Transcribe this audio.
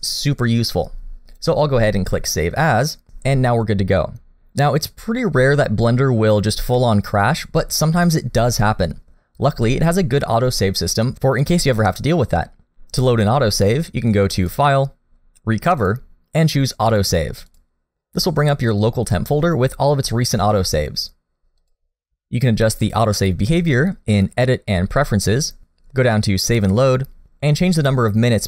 super useful. So I'll go ahead and click Save As, and now we're good to go. Now it's pretty rare that Blender will just full on crash, but sometimes it does happen. Luckily, it has a good autosave system for in case you ever have to deal with that. To load an autosave, you can go to File, Recover, and choose Autosave. This will bring up your local temp folder with all of its recent autosaves. You can adjust the autosave behavior in Edit and Preferences, go down to Save and Load, and change the number of minutes